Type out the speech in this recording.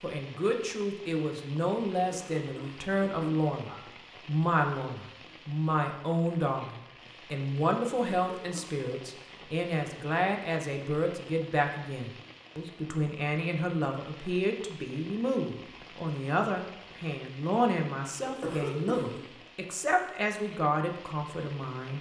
For in good truth it was no less than the return of Lorna, my own darling, in wonderful health and spirits, and as glad as a bird to get back again. Between Annie and her lover appeared to be removed. On the other hand, Lorna and myself gained little, except as regarded comfort of mind